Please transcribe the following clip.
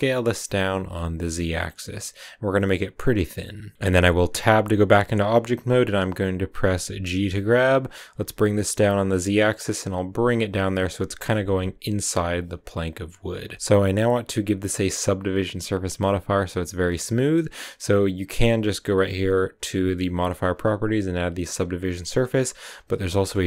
scale this down on the Z-axis. We're going to make it pretty thin. And then I will tab to go back into object mode, and I'm going to press G to grab. Let's bring this down on the Z-axis, and I'll bring it down there so it's kind of going inside the plank of wood. So I now want to give this a subdivision surface modifier so it's very smooth. So you can just go right here to the modifier properties and add the subdivision surface, but there's also a